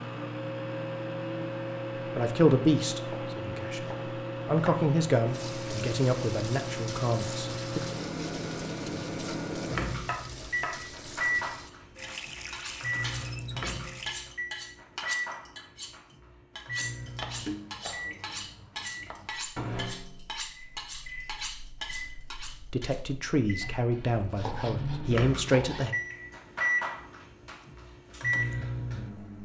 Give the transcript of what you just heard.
But I've killed a beast, said Nkasha, uncocking his gun and getting up with unnatural calmness. Detected trees carried down by the current. He aimed straight at the head.